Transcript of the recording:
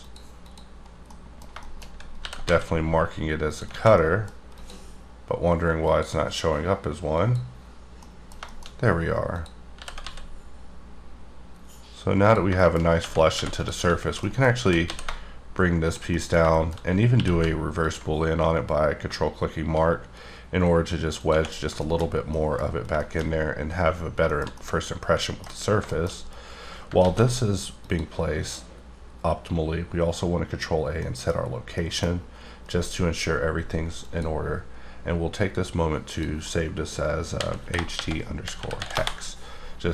Definitely marking it as a cutter, but wondering why it's not showing up as one. There we are. So now that we have a nice flush into the surface, we can actually bring this piece down and even do a reverse boolean on it by control-clicking mark in order to just wedge just a little bit more of it back in there and have a better first impression with the surface. While this is being placed optimally, we also want to control A and set our location just to ensure everything's in order. And we'll take this moment to save this as HT_hex.